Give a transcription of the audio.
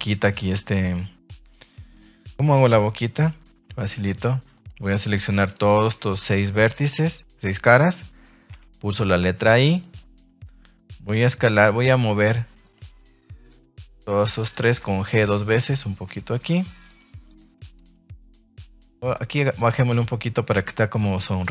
quita aquí ¿Cómo hago la boquita? Facilito. Voy a seleccionar todos estos 6 vértices, 6 caras. Pulso la letra I. Voy a escalar, voy a mover todos esos 3 con G 2 veces, un poquito aquí. Aquí bajémosle un poquito para que está como